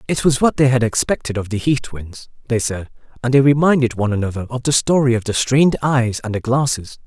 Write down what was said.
It was what they had expected of the Heath twins, they said, and they reminded one another of the story of the strained eyes and the glasses.